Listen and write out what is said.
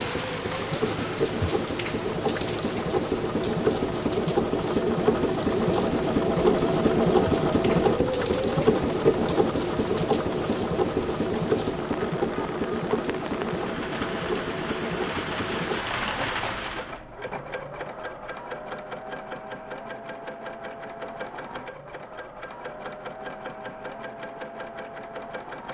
(no speech)